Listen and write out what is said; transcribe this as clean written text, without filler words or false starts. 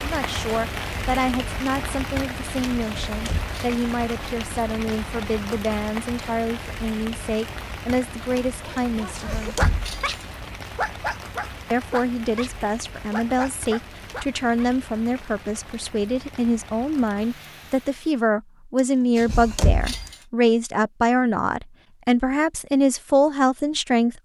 I'm not sure that I had not something of the same notion, that he might appear suddenly and forbid the dance entirely for Amy's sake, and as the greatest kindness to her. Therefore he did his best for Amabel's sake to turn them from their purpose, persuaded in his own mind that the fever was a mere bugbear, raised up by Arnaud, and perhaps in his full health and strength